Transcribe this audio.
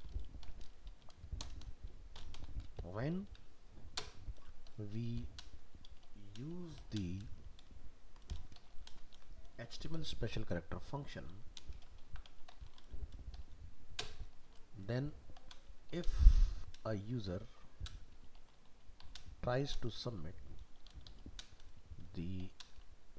when we use the HTML special character function, then if a user tries to submit the